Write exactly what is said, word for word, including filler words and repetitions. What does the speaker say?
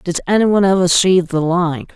Did anyone ever see the like?